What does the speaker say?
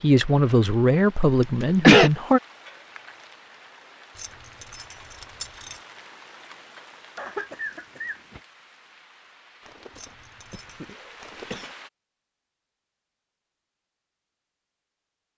He is one of those rare public men who can hardly...